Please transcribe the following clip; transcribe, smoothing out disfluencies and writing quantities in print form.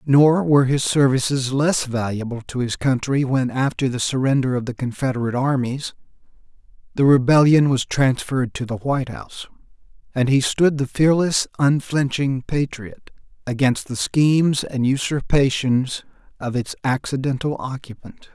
Nor were his services less valuable to his country when, after the surrender of the Confederate armies, the rebellion was transferred to the White House, and he stood the fearless, unflinching patriot against the schemes and usurpations of its accidental occupant.